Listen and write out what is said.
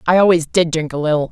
I always did drink a little.